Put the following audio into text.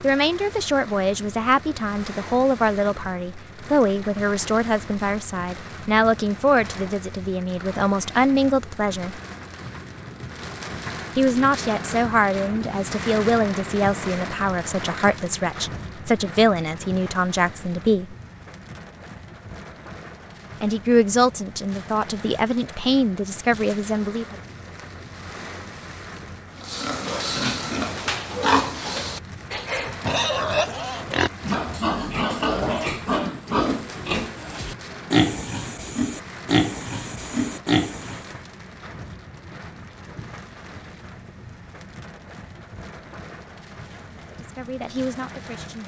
The remainder of the short voyage was a happy time to the whole of our little party, Chloe, with her restored husband by her side, now looking forward to the visit to Viamede with almost unmingled pleasure. He was not yet so hardened as to feel willing to see Elsie in the power of such a heartless wretch, such a villain as he knew Tom Jackson to be. And he grew exultant in the thought of the evident pain the discovery of his unbelief had. That he was not the Christian